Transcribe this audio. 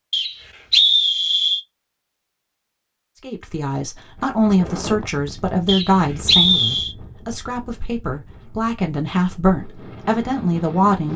escaped the eyes not only of the searchers but of their guide Sangley. A scrap of paper, blackened and half burnt, evidently the wadding